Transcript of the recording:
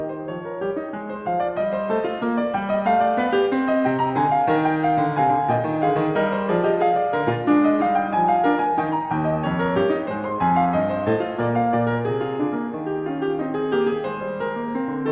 (no speech)